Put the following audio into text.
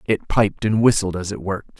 It piped and whistled as it worked.